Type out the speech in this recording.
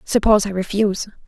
Suppose I refuse?